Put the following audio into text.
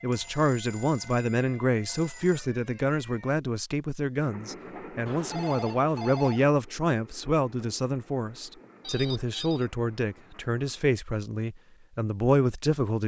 It was charged at once by the men in gray so fiercely that the gunners were glad to escape with their guns, and once more the wild rebel yell of triumph swelled through the Southern forest. Sitting with his shoulder toward Dick, turned his face presently, and the boy with difficulty